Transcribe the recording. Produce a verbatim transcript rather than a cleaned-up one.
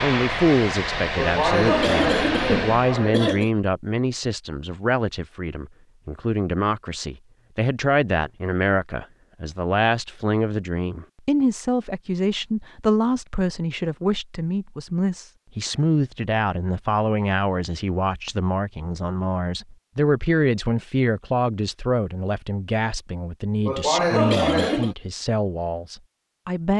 Only fools expected absolute freedom, but wise men dreamed up many systems of relative freedom, including democracy. They had tried that in America, as the last fling of the dream. In his self-accusation, the last person he should have wished to meet was Mliss. He smoothed it out in the following hours as he watched the markings on Mars. There were periods when fear clogged his throat and left him gasping with the need to scream and beat his cell walls. I begged